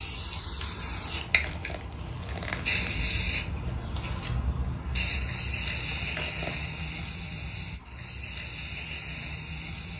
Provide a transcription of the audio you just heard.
(no speech)